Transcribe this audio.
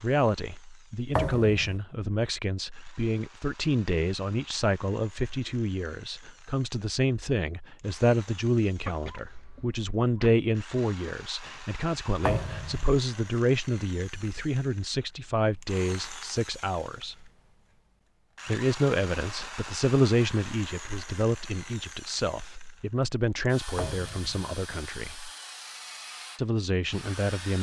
Reality: the intercalation of the Mexicans being 13 days on each cycle of 52 years comes to the same thing as that of the Julian calendar, which is 1 day in 4 years, and consequently supposes the duration of the year to be 365 days, 6 hours. There is no evidence that the civilization of Egypt was developed in Egypt itself. It must have been transported there from some other country. Civilization and that of the